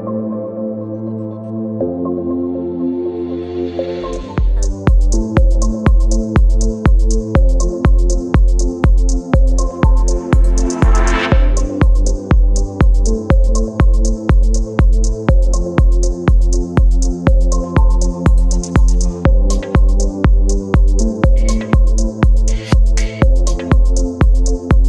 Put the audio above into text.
(no speech)